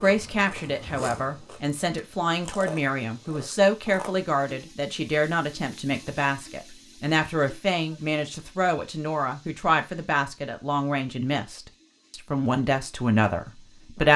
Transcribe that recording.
Grace captured it, however, and sent it flying toward Miriam, who was so carefully guarded that she dared not attempt to make the basket, and after a feint managed to throw it to Nora, who tried for the basket at long range and missed, from one desk to another.